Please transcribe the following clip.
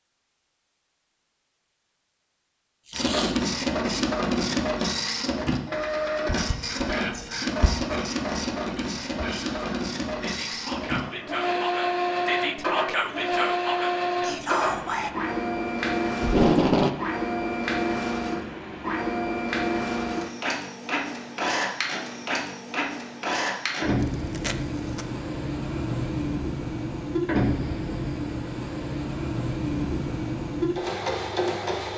(no speech)